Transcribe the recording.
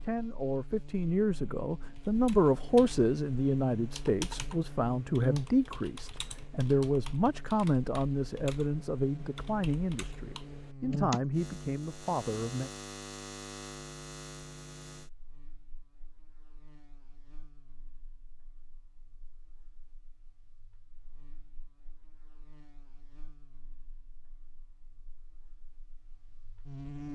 10 or 15 years ago, the number of horses in the United States was found to have decreased, and there was much comment on this evidence of a declining industry. In time, he became the father of many.